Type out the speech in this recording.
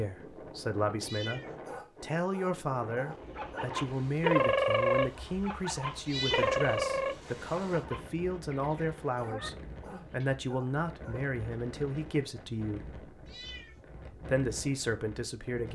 "Here," said Labismena, "tell your father that you will marry the king when the king presents you with a dress the color of the fields and all their flowers, and that you will not marry him until he gives it to you." Then the sea serpent disappeared again.